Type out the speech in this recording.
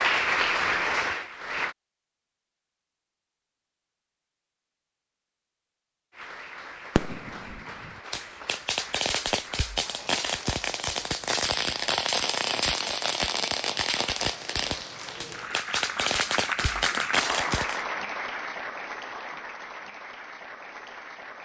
(no speech)